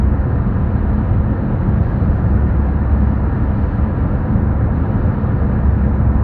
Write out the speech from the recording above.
(no speech)